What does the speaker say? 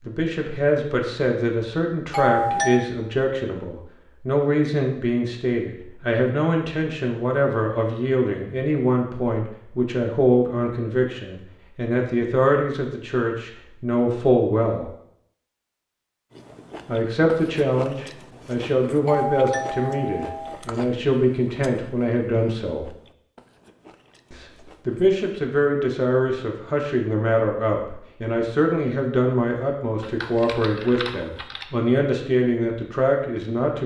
The bishop has but said that a certain tract is objectionable, no reason being stated. I have no intention whatever of yielding any one point which I hold on conviction, and that the authorities of the Church know full well. I accept the challenge. I shall do my best to meet it, and I shall be content when I have done so. The bishops are very desirous of hushing the matter up, and I certainly have done my utmost to cooperate with them, on the understanding that the tract is not to